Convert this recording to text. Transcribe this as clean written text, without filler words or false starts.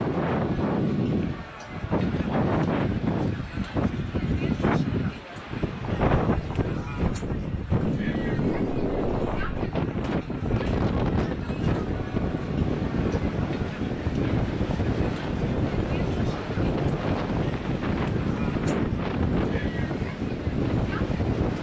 (no speech)